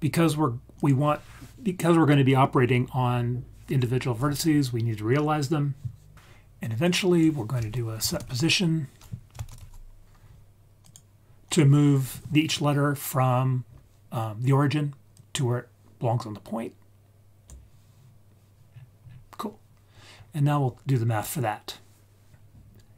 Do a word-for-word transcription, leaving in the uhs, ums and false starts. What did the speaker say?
because we're we want because we're going to be operating on individual vertices, we need to realize them. And eventually we're going to do a set position to move each letter from um, the origin to where it belongs on the point. Cool. And now we'll do the math for that.